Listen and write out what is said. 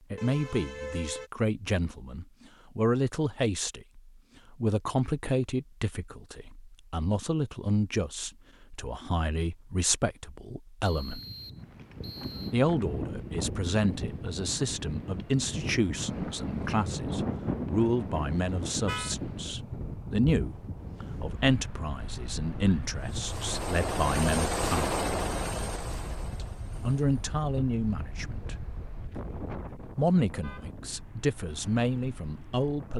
It may be these great gentlemen were a little hasty, with a complicated difficulty, and not a little unjust to a highly respectable element. The old order is presented as a system of institutions and classes ruled by men of substance. The new, of enterprises and interests led by men of power, under entirely new management. Modern economics differs mainly from old